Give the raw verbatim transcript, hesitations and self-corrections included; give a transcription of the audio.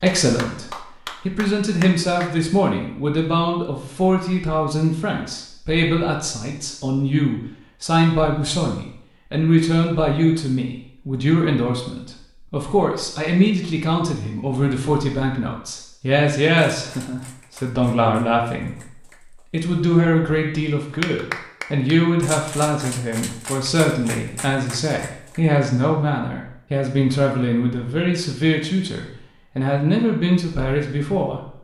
Excellent. He presented himself this morning with a bond of forty thousand francs, payable at sight on you, signed by Busoni, and returned by you to me, with your endorsement. Of course, I immediately counted him over the forty banknotes. Yes, yes, said Danglars, laughing. It would do her a great deal of good, and you would have flattered him, for certainly, as you say, he has no manner. He has been travelling with a very severe tutor, and had never been to Paris before.